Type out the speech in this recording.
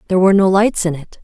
There were no lights in it.